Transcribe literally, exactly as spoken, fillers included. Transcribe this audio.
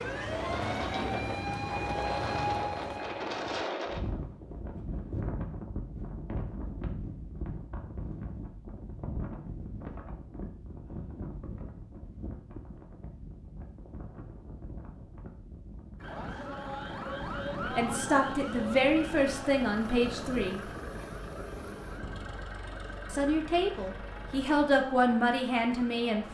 And stopped at the very first thing on page three. It's on your table. He held up one muddy hand to me and